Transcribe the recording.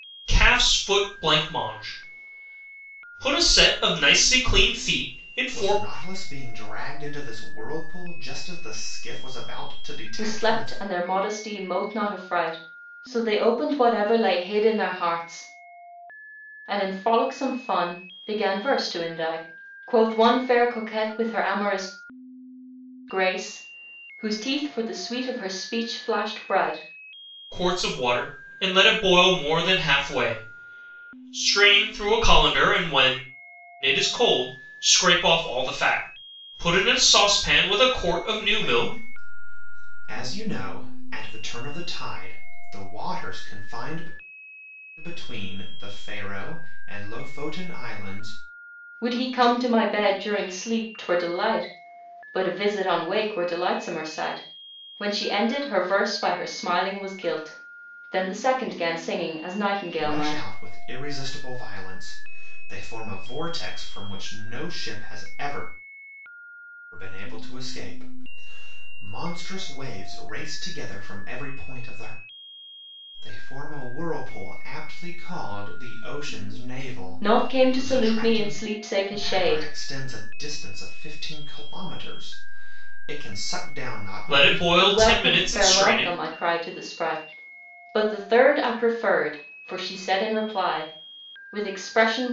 Calf's Foot Blancmange. Put a set of nicely clean feet in 4... Was Nautilus being dragged into this whirlpool just as the skiff was about to detect? Who slept and their modesty mote not affright, so they opened whatever lay hid in their hearts, and in frolicsome fun began verse to indite. Quoth one fair coquette with her amorous grace, whose teeth for the sweet of her speech flashed bright. Quarts of water, and let it boil more than halfway. Strain through a colander, and when it is cold, scrape off all the fat. Put it in a saucepan with a quart of new milk. As you know, at the turn of the tide, the waters confined between the Faroe and Lofoten Islands. Would he come to my bed during sleep, 'twere delight, but a visit on wake were delightsomer sight. When she ended, her verse by her smiling was gilt. Then the second gan singing as nightingale might. Rush out with irresistible violence. They form a vortex from which no ship has ever been able to escape. Monstrous waves race together from every point of the earth. They form a whirlpool aptly called the ocean's navel. Naught came to salute me in sleep save his shade. It extends a distance of 15 kilometers. It can suck down not... Let it boil 10 minutes and strain it. I cried to the sprite. But the third I preferred, for she said in reply, with expression